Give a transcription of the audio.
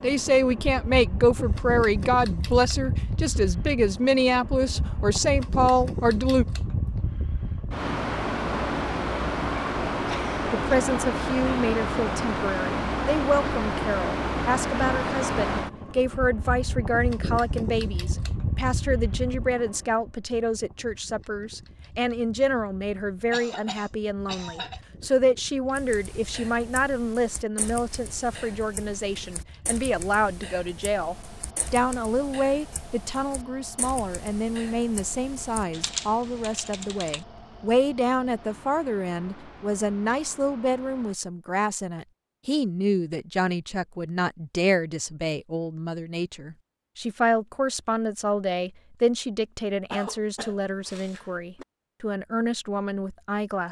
They say we can't make Gopher Prairie, God bless her, just as big as Minneapolis or St. Paul or Duluth. The presence of Hugh made her feel temporary. They welcomed Carol, asked about her husband, gave her advice regarding colic and babies, passed her the gingerbread and scalloped potatoes at church suppers, and in general made her very unhappy and lonely, so that she wondered if she might not enlist in the militant suffrage organization and be allowed to go to jail. Down a little way, the tunnel grew smaller and then remained the same size all the rest of the way. Way down at the farther end was a nice little bedroom with some grass in it. He knew that Johnny Chuck would not dare disobey Old Mother Nature. She filed correspondence all day, then she dictated answers to letters of inquiry to an earnest woman with eyeglasses.